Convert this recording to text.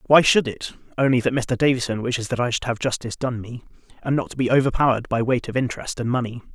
Why should it? Only that Mr. Davison wishes that I should have justice done me, and not to be overpowered by weight of interest and money.